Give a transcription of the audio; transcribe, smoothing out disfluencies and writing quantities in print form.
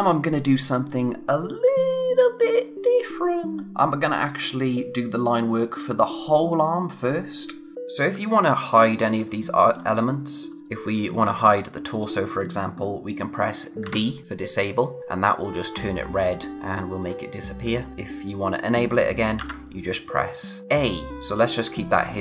I'm going to do something a little bit different. I'm going to actually do the line work for the whole arm first. So if you want to hide any of these elements, if we want to hide the torso, for example, we can press D for disable, and that will just turn it red and will make it disappear. If you want to enable it again, you just press A. So let's just keep that here.